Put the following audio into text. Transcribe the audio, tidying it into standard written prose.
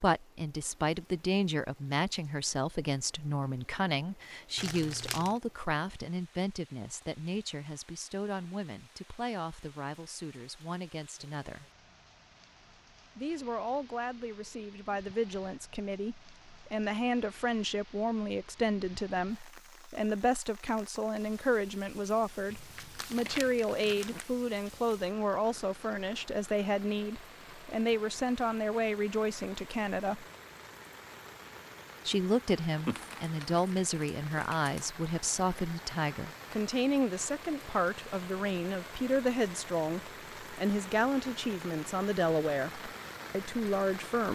But, in despite of the danger of matching herself against Norman cunning, she used all the craft and inventiveness that nature has bestowed on women to play off the rival suitors one against another. These were all gladly received by the Vigilance Committee, and the hand of friendship warmly extended to them, and the best of counsel and encouragement was offered. Material aid, food and clothing were also furnished as they had need, and they were sent on their way rejoicing to Canada. She looked at him, and the dull misery in her eyes would have softened a tiger. Containing the second part of the reign of Peter the Headstrong, and his gallant achievements on the Delaware, by 2 large firms.